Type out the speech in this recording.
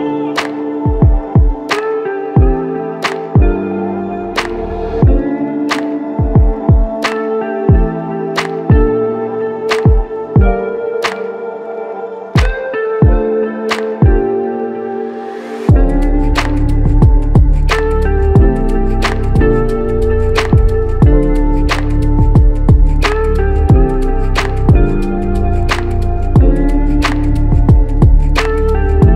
(no speech)